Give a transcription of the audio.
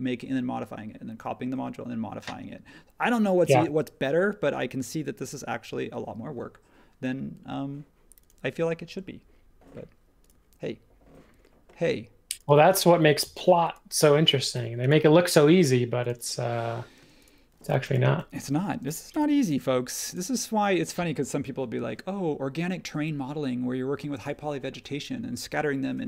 making and then modifying it, and then copying the module and then modifying it. I don't know what's better, but I can see that this is actually a lot more work than I feel like it should be. But hey. Well, that's what makes plot so interesting. They make it look so easy, but it's actually not. It's not. This is not easy, folks. This is why it's funny, because some people will be like, oh, organic terrain modeling, where you're working with high poly vegetation and scattering them in